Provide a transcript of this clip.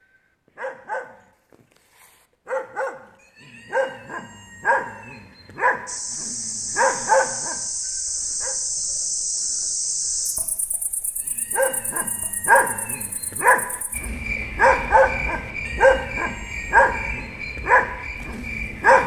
(no speech)